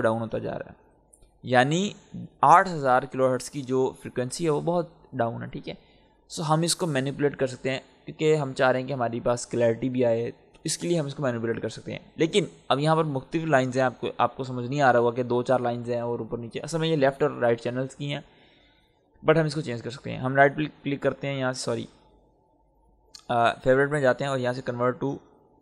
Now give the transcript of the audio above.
Down होता जा रहा है, यानी 8000 किलोहर्ट्ज़ की जो फ्रिक्वेंसी है वो बहुत डाउन है, ठीक है। सो हम इसको मैनिपुलेट कर सकते हैं क्योंकि हम चाह रहे हैं कि हमारे पास क्लैरिटी भी आए, इसके लिए हम इसको मैनिपुलेट कर सकते हैं। लेकिन अब यहाँ पर मुख्तलिफ लाइन्स हैं, आपको समझ नहीं आ रहा होगा कि 2-4 लाइन्स हैं और ऊपर नीचे, असल में ये लेफ़्ट और राइट चैनल्स की हैं, बट हम इसको चेंज कर सकते हैं। हम राइट पर क्लिक करते हैं, यहाँ से फेवरेट में जाते हैं और यहाँ से कन्वर्ट टू